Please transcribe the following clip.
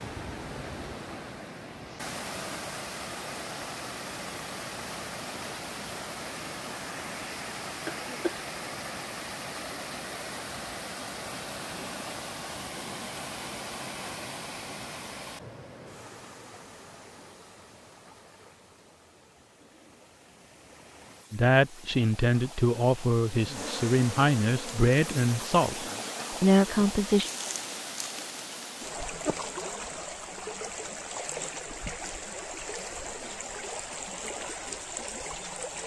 That she intended to offer His Serene Highness bread and salt. Their composition.